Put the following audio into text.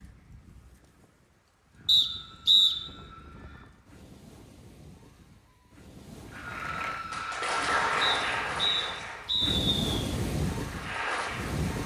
(no speech)